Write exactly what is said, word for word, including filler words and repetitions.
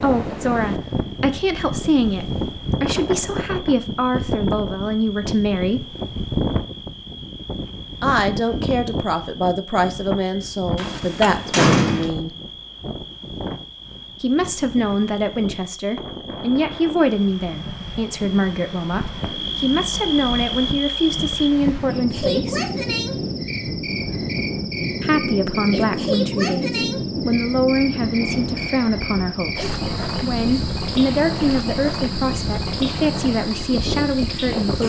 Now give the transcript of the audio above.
Oh, Zora, I can't help saying it. I should be so happy if Arthur Lovell and you were to marry. I don't care to profit by the price of a man's soul, but that's what you mean. He must have known that at Winchester, and yet he avoided me there, answered Margaret Wilmot. He must have known it when he refused to see me in Portland Place. Keep listening! Happy upon black wintry days, when the lowering heavens seemed to frown upon our hopes. When, in the darkening of the earthly prospect, we fancy that we see a shadowy curtain close